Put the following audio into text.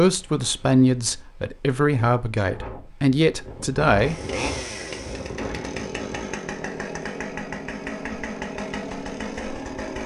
First were the Spaniards at every harbour gate, and yet today